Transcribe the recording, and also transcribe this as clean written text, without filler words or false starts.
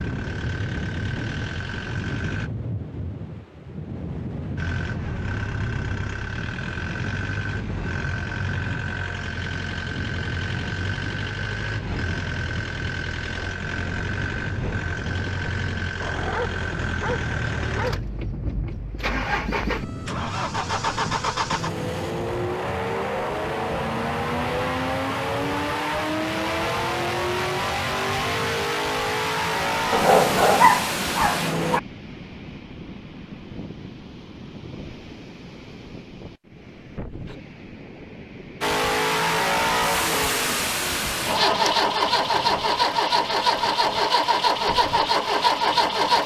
(no speech)